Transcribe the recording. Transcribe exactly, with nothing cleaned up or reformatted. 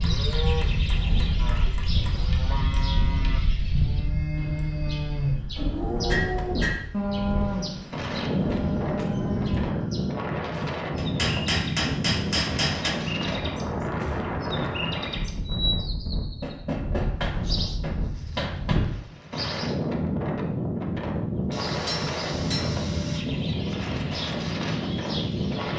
(no speech)